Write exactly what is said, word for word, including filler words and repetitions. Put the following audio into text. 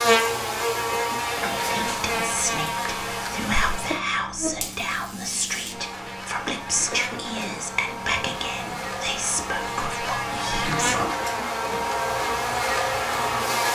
A snake throughout the house and down the street, from lips to ears and back again, they spoke of your evil.